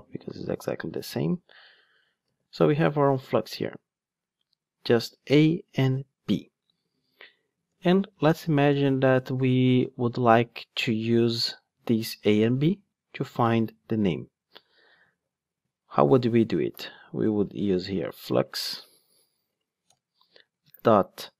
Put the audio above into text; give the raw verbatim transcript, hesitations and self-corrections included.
because it's exactly the same. So we have our own flux here, just A and B. And let's imagine that we would like to use these A and B to find the name. How would we do it? We would use here flux dot